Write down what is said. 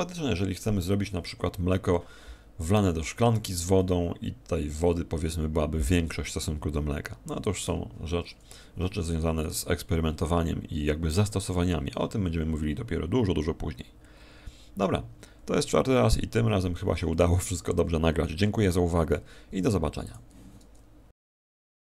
Faktycznie, jeżeli chcemy zrobić na przykład mleko wlane do szklanki z wodą i tej wody, powiedzmy, byłaby większość w stosunku do mleka. No to już są rzeczy związane z eksperymentowaniem i jakby zastosowaniami, a o tym będziemy mówili dopiero dużo później. Dobra, to jest 4. raz i tym razem chyba się udało wszystko dobrze nagrać. Dziękuję za uwagę i do zobaczenia.